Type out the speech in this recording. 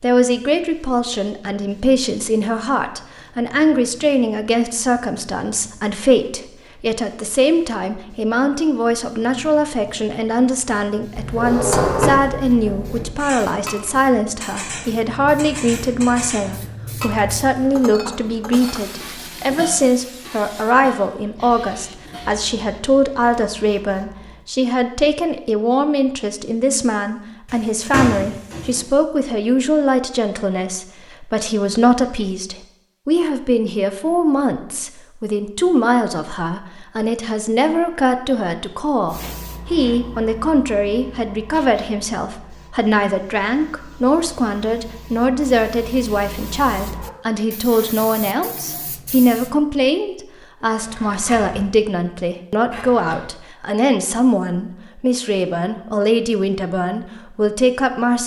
There was a great repulsion and impatience in her heart, an angry straining against circumstance and fate, yet at the same time a mounting voice of natural affection and understanding, at once sad and new, which paralyzed and silenced her. He had hardly greeted Marcella, who had certainly looked to be greeted. Ever since her arrival in August, as she had told Aldous Raeburn, she had taken a warm interest in this man and his family. She spoke with her usual light gentleness, but he was not appeased. "We have been here 4 months, within 2 miles of her, and it has never occurred to her to call." He, on the contrary, had recovered himself, had neither drank, nor squandered, nor deserted his wife and child. "And he told no one else? He never complained?" asked Marcella indignantly. "Not go out, and then someone, Miss Raeburn or Lady Winterbourne, will take up Marcella